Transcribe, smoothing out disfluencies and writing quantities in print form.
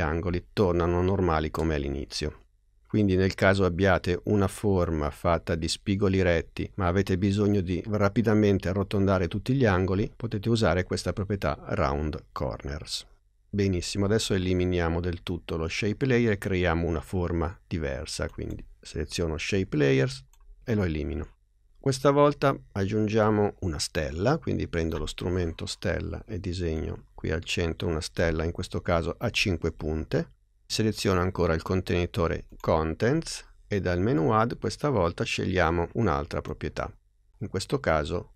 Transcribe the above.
angoli tornano normali come all'inizio. Quindi nel caso abbiate una forma fatta di spigoli retti ma avete bisogno di rapidamente arrotondare tutti gli angoli, potete usare questa proprietà Round Corners. Benissimo, adesso eliminiamo del tutto lo Shape Layer e creiamo una forma diversa, quindi seleziono Shape Layers e lo elimino. Questa volta aggiungiamo una stella, quindi prendo lo strumento stella e disegno qui al centro una stella, in questo caso a 5 punte. Seleziono ancora il contenitore Contents e dal menu Add questa volta scegliamo un'altra proprietà, in questo caso